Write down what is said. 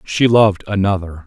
She loved another.